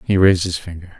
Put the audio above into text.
He raised his finger.